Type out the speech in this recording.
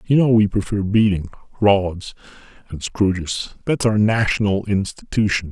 You know, we prefer beating, rods, and scourges. That's our national institution.